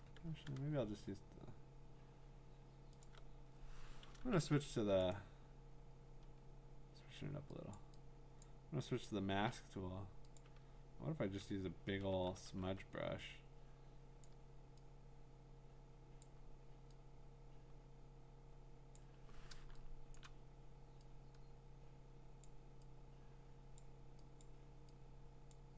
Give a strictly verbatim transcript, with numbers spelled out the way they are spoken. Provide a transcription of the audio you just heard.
Actually, maybe I'll just use the... I'm going to switch to the... Switching it up a little. I'm going to switch to the mask tool. What if I just use a big ol' smudge brush?